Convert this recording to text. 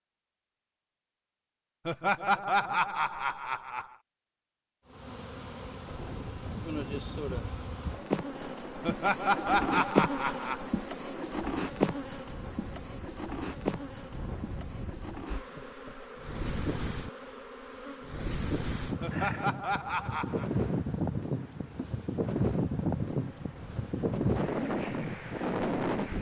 I'm gonna just sort of.